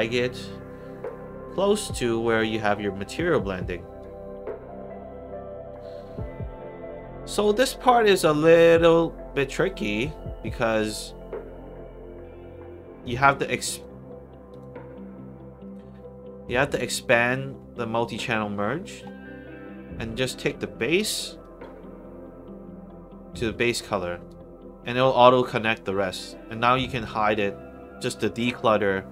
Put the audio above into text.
I get close to where you have your material blending. So this part is a little bit tricky because you have to expand the multi-channel merge and just take the base to the base color and it'll auto connect the rest, and now you can hide it just to declutter